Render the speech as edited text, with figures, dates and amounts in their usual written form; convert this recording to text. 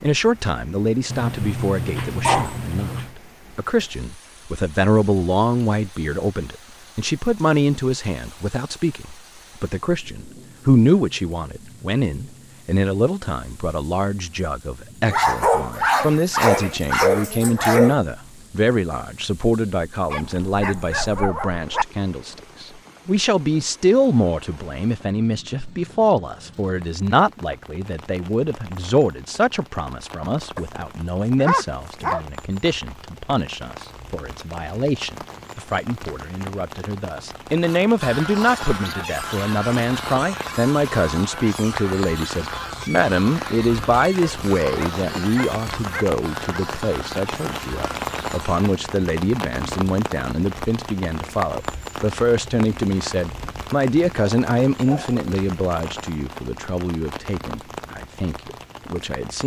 In a short time, the lady stopped before a gate that was shut and knocked. A Christian, with a venerable long white beard, opened it, and she put money into his hand without speaking. But the Christian, who knew what she wanted, went in, and in a little time brought a large jug of excellent wine. From this antechamber we came into another, very large, supported by columns and lighted by several branched candlesticks. We shall be still more to blame if any mischief befall us, for it is not likely that they would have extorted such a promise from us without knowing themselves to be in a condition to punish us for its violation. The frightened porter interrupted her thus: "In the name of heaven, do not put me to death for another man's cry." Then my cousin, speaking to the lady, said, "Madam, it is by this way that we are to go to the place I told you of." Upon which the lady advanced and went down, and the prince began to follow. The first, turning to me, said, "My dear cousin, I am infinitely obliged to you for the trouble you have taken. I thank you," which I had seen